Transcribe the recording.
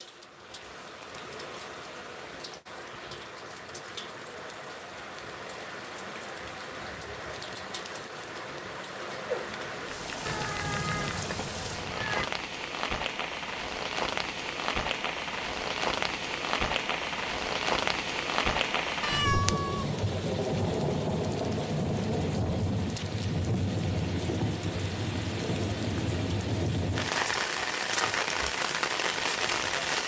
(no speech)